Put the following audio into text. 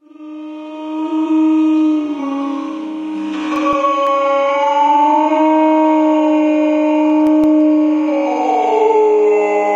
(no speech)